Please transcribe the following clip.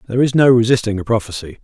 There is no resisting a prophecy.